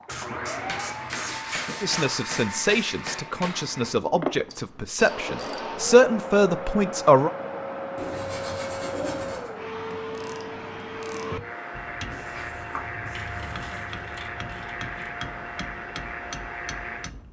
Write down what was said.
Consciousness of sensations to consciousness of objects of perception, certain further points are...